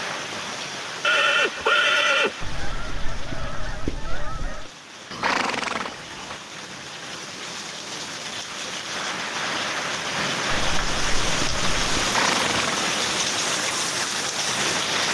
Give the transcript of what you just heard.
(no speech)